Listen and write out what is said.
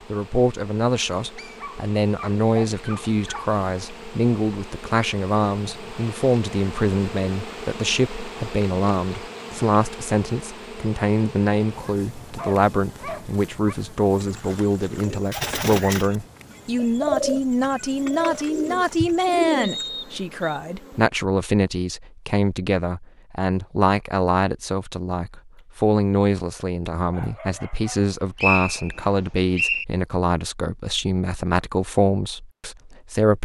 the report of another shot, and then a noise of confused cries, mingled with the clashing of arms, informed the imprisoned men that the ship had been alarmed. This last sentence contained the name clue to the labyrinth in which Rufus Dawes' bewildered intellects were wandering. "You naughty, naughty, naughty, naughty man!" she cried. Natural affinities came together, and like allied itself to like, falling noiselessly into harmony, as the pieces of glass and coloured beads in a kaleidoscope assume mathematical forms. Sarah